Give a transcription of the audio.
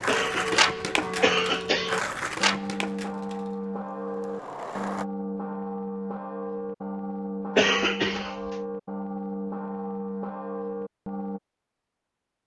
(no speech)